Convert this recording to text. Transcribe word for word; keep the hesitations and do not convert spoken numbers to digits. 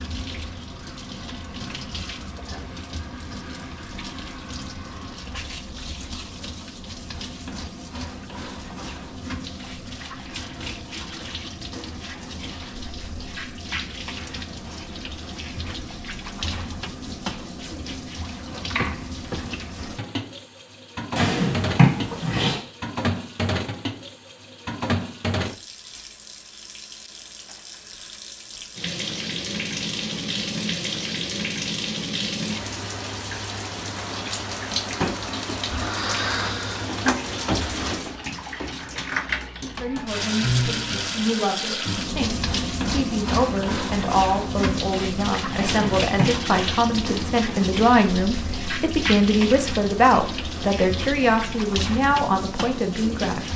Then told him he loved it. Thanks. Tea's over, and all, both old and young, assembled as if by common consent in the drawing-room, it began to be whispered about that their curiosity was now on the point of being gratified.